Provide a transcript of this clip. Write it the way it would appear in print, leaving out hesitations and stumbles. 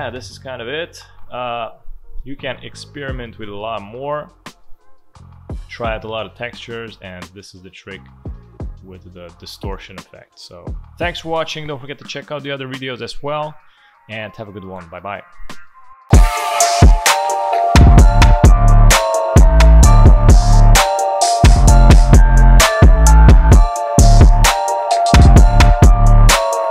this is kind of it. You can experiment with a lot more, try out a lot of textures, and this is the trick with the distortion effect. So thanks for watching. Don't forget to check out the other videos as well, and have a good one. Bye bye.